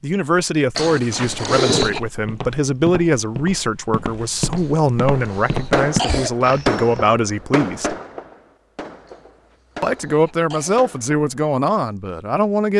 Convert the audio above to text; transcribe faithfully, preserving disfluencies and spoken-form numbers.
The university authorities used to remonstrate with him, but his ability as a research worker was so well known and recognized that he was allowed to go about as he pleased. I'd like to go up there myself and see what's going on, but I don't want to get